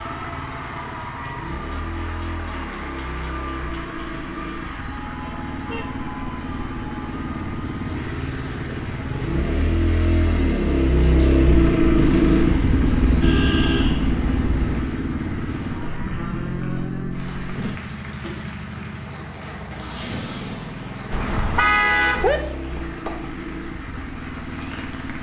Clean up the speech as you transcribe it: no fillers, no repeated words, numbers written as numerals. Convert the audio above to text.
(no speech)